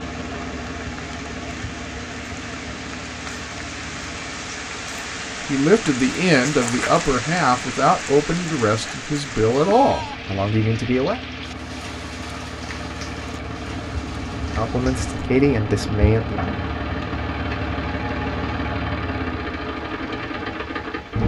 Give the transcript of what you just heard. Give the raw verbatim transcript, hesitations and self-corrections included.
He lifted the end of the upper half without opening the rest of his bill at all. How long do you need to be away? Compliments to Katie and dismay at Lana.